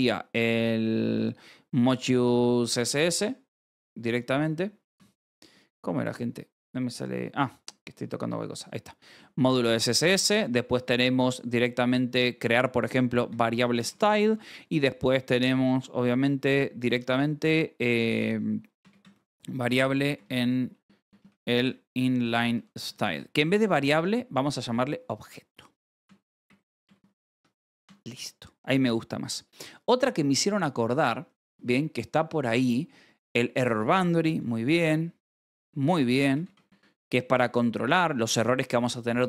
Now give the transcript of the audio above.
el Mochiu CSS directamente. ¿Cómo era, gente? No me sale... que estoy tocando cualquier cosa. Ahí está. Módulo de CSS. Después tenemos directamente crear, por ejemplo, variable style. Y después tenemos, obviamente, directamente variable en el inline style. Que en vez de variable, vamos a llamarle objeto. Listo. Ahí me gusta más. Otra que me hicieron acordar, bien, que está por ahí, el error boundary. Muy bien. Muy bien. Que es para controlar los errores que vamos a tener